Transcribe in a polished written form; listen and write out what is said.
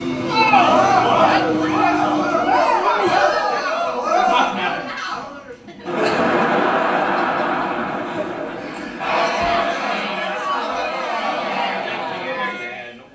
(no speech)